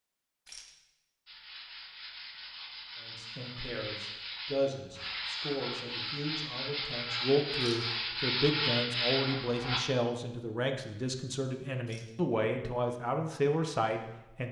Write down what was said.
In pairs, dozens, scores of the huge armored tanks rolled through, their big guns already blazing shells into the ranks of the disconcerted enemy. Away until I was out of the sailor's sight and